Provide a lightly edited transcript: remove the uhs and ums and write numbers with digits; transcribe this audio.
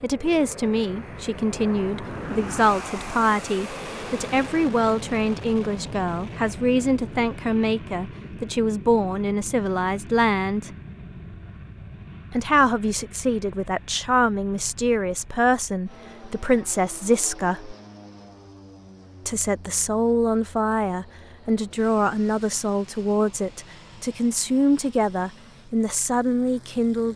It appears to me, she continued, with exalted piety, that every well-trained English girl has reason to thank her Maker that she was born in a civilized land. And how have you succeeded with that charming, mysterious person, the Princess Ziska? To set the soul on fire, and to draw another soul towards it, to consume together, in the suddenly kindled